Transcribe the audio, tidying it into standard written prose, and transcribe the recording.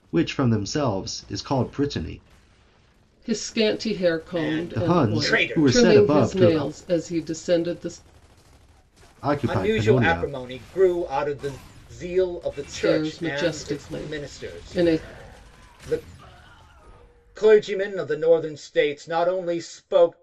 which from themselves is called Brittany. His scanty hair combed the Huns, who were set above his nails as he descended the unusual acrimony grew out of the zeal of the church and its ministers. The clergymen of the northern states not only spoke